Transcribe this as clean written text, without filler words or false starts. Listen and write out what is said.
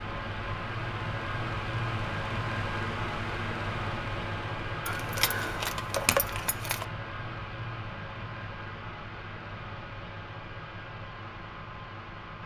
(no speech)